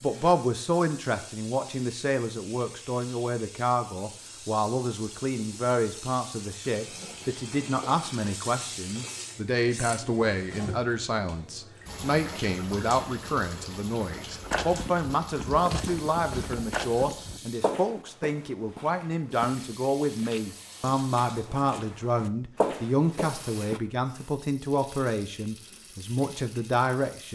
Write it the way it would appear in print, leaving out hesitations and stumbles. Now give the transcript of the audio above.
But Bob was so interested in watching the sailors at work stowing away the cargo while others were cleaning various parts of the ship that he did not ask many questions. The day passed away in utter silence. Night came without recurrence of the noise. Bob found matters rather too lively from the shore, and his folks think it will quieten him down to go with me. Man might be partly drowned, the young castaway began to put into operation as much of the direction